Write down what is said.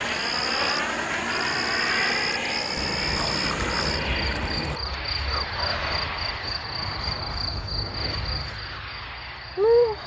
(no speech)